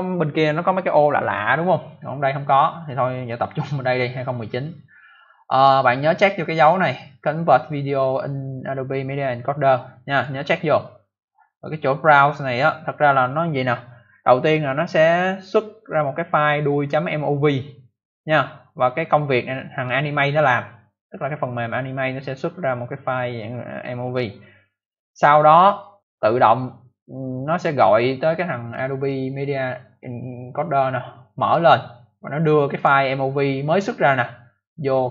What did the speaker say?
bên kia nó có mấy cái ô lạ đúng không? Còn đây không có thì thôi giờ tập trung ở đây đi. 2019. Bạn nhớ check vô cái dấu này, convert video in Adobe Media Encoder nha, nhớ check vô. Ở cái chỗ browse này á, thật ra là nó gì nào? Đầu tiên là nó sẽ xuất ra một cái file đuôi.mov nha, và cái công việc này thằng Animate nó làm, tức là cái phần mềm Animate nó sẽ xuất ra một cái file dạng MOV. Sau đó tự động nó sẽ gọi tới cái thằng Adobe Media Encoder nè, mở lên và nó đưa cái file MOV mới xuất ra nè vô